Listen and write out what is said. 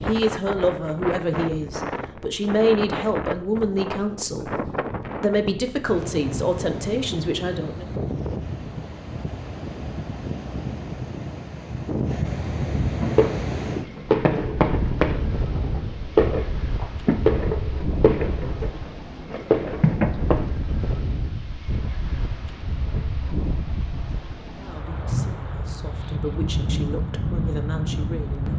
He is her lover, whoever he is, but she may need help and womanly counsel. There may be difficulties or temptations which I don't know. How he had seen how soft and bewitching she looked when with a man she really loved.